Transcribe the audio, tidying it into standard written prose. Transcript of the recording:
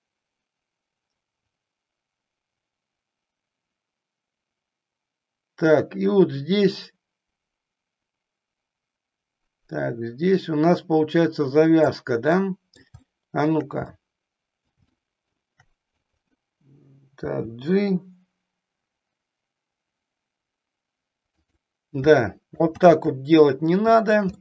Так, и вот здесь, так, здесь у нас получается завязка, да? А ну-ка. Так, G. Да, вот так вот делать не надо.